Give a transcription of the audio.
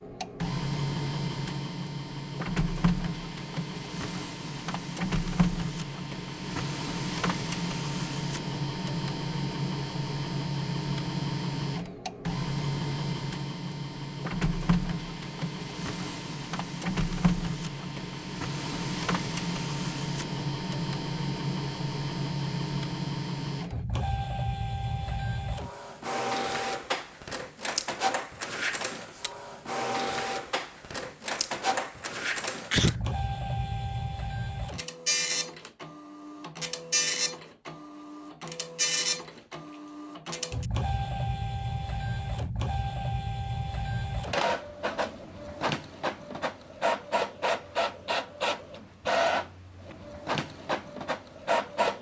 (no speech)